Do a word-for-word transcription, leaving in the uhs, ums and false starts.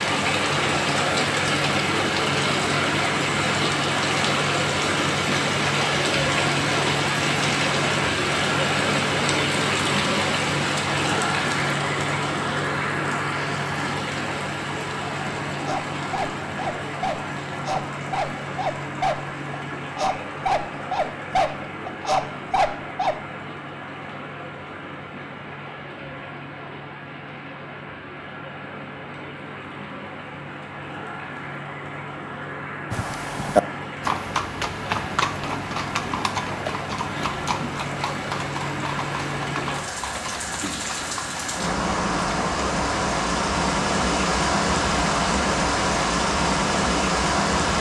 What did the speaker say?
(no speech)